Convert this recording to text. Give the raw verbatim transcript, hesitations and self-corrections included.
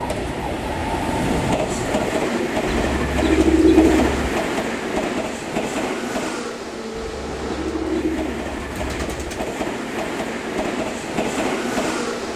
(no speech)